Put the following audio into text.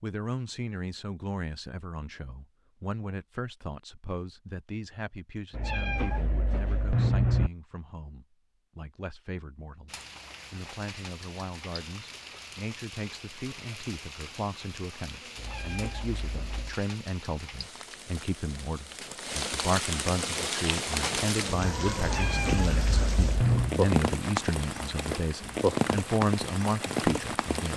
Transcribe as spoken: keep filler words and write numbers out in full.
With her own scenery so glorious ever on show, one would at first thought suppose that these happy Puget Sound people would never go sightseeing from home, like less favored mortals. In the planting of her wild gardens, nature takes the feet and teeth of her flocks into account, and makes use of them to trim and cultivate, and keep them in order. As the bark and buds of the tree are tended by woodpeckers and linnets in many of the eastern mountains of the basin, and forms a marked feature of their